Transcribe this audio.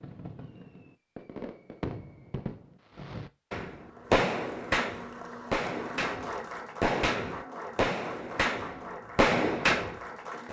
(no speech)